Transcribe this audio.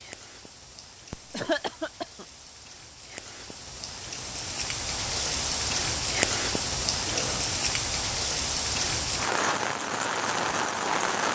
(no speech)